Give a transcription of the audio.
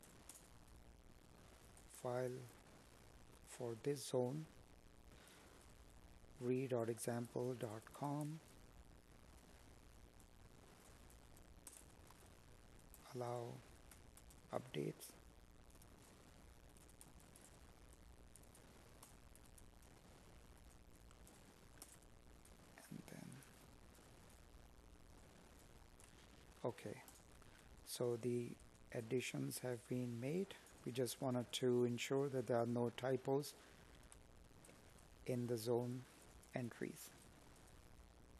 file for this zone, read.example.com, allow updates. And then okay, so the additions have been made. We just wanted to ensure that there are no typos in the zone entries.